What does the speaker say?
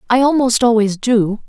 I almost always do.